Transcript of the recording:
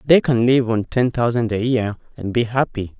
They can live on $10,000 a year and be happy.